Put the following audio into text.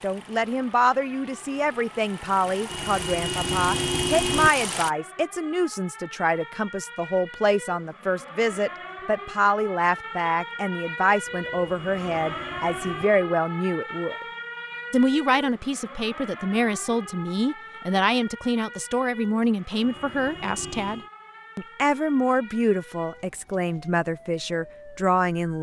Don't let him bother you to see everything, Polly, called Grandpapa. Take my advice. It's a nuisance to try to compass the whole place on the first visit. But Polly laughed back, and the advice went over her head, as he very well knew it would. Then will you write on a piece of paper that the mare is sold to me, and that I am to clean out the store every morning in payment for her? Asked Tad. Ever more beautiful, exclaimed Mother Fisher, drawing in